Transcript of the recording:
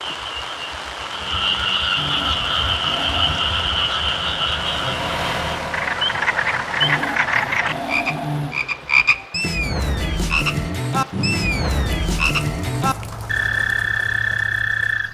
(no speech)